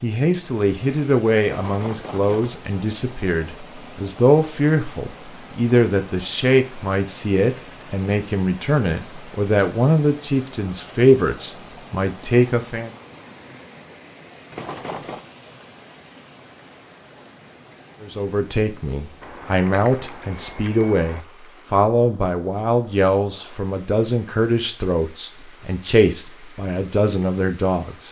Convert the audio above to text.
He hastily hid it away among his clothes and disappeared, as though fearful either that the sheikh might see it and make him return it, or that one of the chieftain's favorites might take a fancy. Others overtake me. I mount and speed away, followed by wild yells from a dozen Kurdish throats, and chased by a dozen of their dogs.